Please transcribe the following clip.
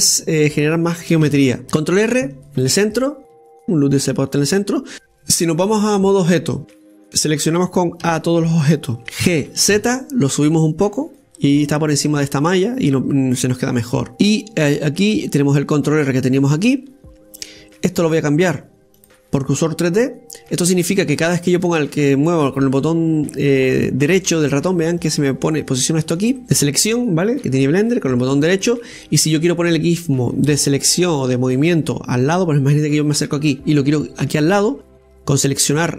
generar más geometría. Control R en el centro, un loop de soporte en el centro. Si nos vamos a modo objeto, seleccionamos con A todos los objetos, G, Z, lo subimos un poco y está por encima de esta malla y se nos queda mejor. Y aquí tenemos el control R que teníamos aquí. Esto lo voy a cambiar por cursor 3D. Esto significa que cada vez que yo ponga el que muevo con el botón derecho del ratón, vean que se me pone, posiciono esto aquí de selección, ¿vale? Que tiene Blender con el botón derecho. Y si yo quiero poner el gizmo de selección o de movimiento al lado, pues imagínate que yo me acerco aquí y lo quiero aquí al lado, con seleccionar